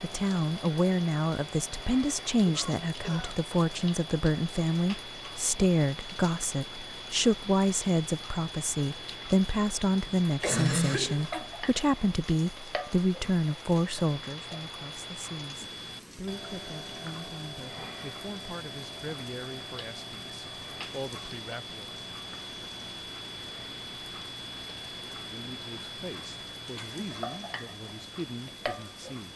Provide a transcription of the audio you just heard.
The town, aware now of the stupendous change that had come to the fortunes of the Burton family, stared, gossiped, shook wise heads of prophecy, then passed on to the next sensation, which happened to be the return of 4 soldiers from across the seas, 3 crippled, 1 blinded. They form part of his breviary for Estes, all the pre-Raphaelites. We need to its face, for the reason that what is hidden is not seen.